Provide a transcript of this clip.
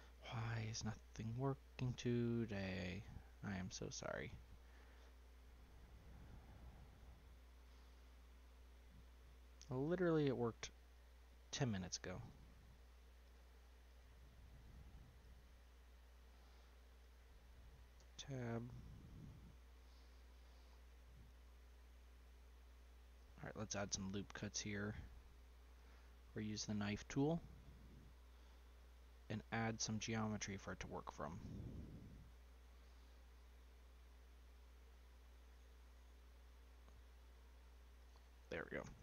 Why is nothing working today? I am so sorry. Literally, it worked 10 minutes ago. Tab. Alright, let's add some loop cuts here. Or use the knife tool and add some geometry for it to work from. There we go.